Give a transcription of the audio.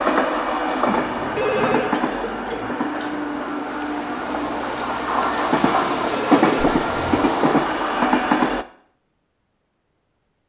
(no speech)